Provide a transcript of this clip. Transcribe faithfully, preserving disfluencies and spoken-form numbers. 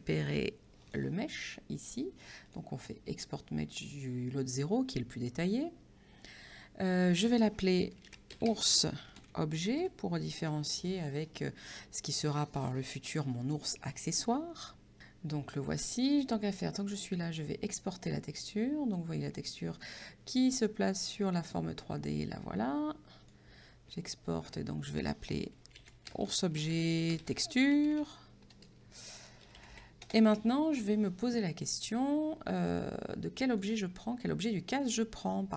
Récupérer le mesh ici, donc on fait export mesh du lot zéro qui est le plus détaillé. Euh, je vais l'appeler ours objet pour différencier avec ce qui sera par le futur mon ours accessoire. Donc le voici, tant qu'à faire, tant que je suis là, je vais exporter la texture. Donc vous voyez la texture qui se place sur la forme trois D, la voilà. J'exporte et donc je vais l'appeler ours objet texture. Et maintenant, je vais me poser la question euh, de quel objet je prends, quel objet du casse je prends.